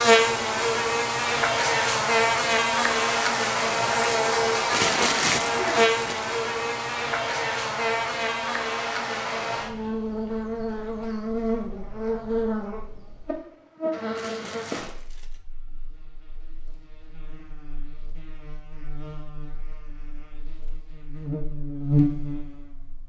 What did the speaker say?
(no speech)